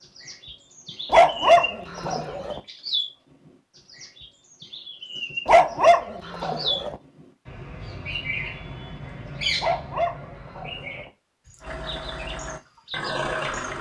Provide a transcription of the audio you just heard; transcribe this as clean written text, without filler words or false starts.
(no speech)